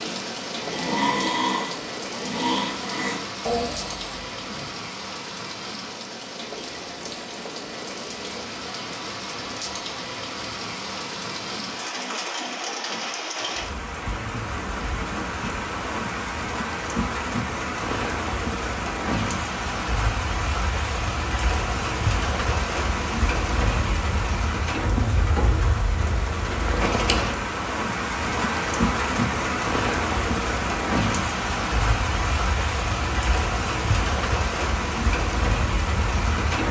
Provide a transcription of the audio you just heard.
(no speech)